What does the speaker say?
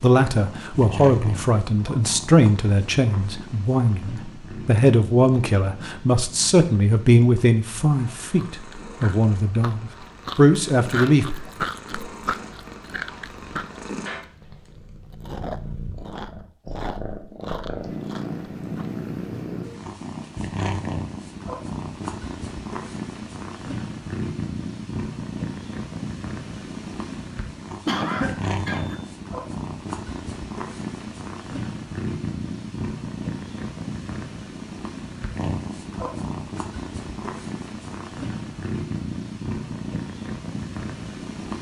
The latter were horribly frightened and strained to their chains, whining. The head of one killer must certainly have been within 5 feet of one of the dogs. Bruce, after relief,